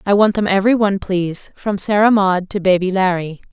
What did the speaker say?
I want them every one please, from Sarah Maud to Baby Larry.